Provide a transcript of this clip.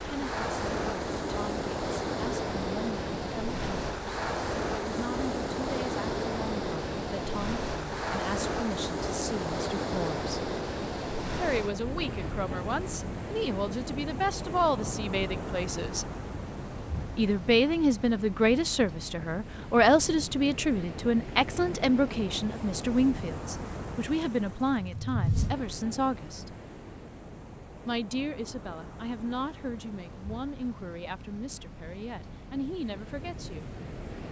In a house like that, John Keats asked one young man to come with him. It was not until 2 days after melancholy that Tom came and asked permission to see Mr. Forbes. "Harry was a week at Cromer once, and he holds it to be the best of all the sea bathing places." "Either bathing has been of the greatest service to her, or else it is to be attributed to an excellent embrocation of Mr. Wingfield's, which we have been applying at times ever since August." "My dear Isabella, I have not heard you make one inquiry after Mr. Perry yet, and he never forgets you."